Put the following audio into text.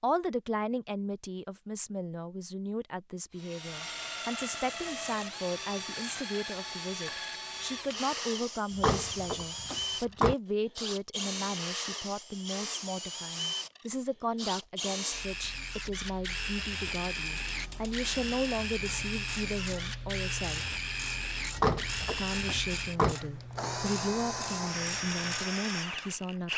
All the declining enmity of Miss Milner was renewed at this behaviour, and suspecting Sandford as the instigator of the visit, she could not overcome her displeasure, but gave way to it in a manner she thought the most mortifying. This is the conduct against which it is my duty to guard you, and you shall no longer deceive either him or yourself. The hand was shaking a little, so he blew out the candle, and then for the moment he saw nothing.